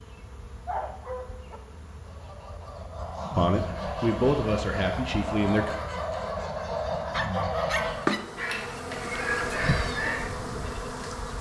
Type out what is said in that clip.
on it. Both of us are happy, chiefly in their...